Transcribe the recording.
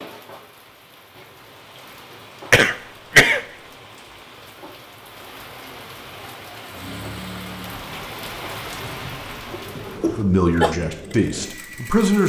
Familiar Jack Beast. The prisoner